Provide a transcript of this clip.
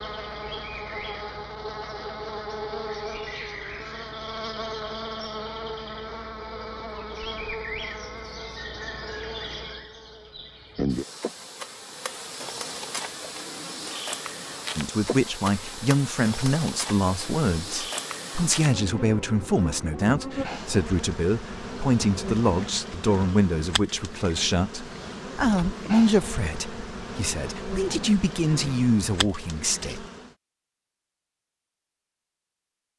With which my young friend pronounced the last words. Concierges will be able to inform us, no doubt, said Rouletabille, pointing to the lodge, the door and windows of which were closed shut. Monsieur Fred, he said, when did you begin to use a walking stick?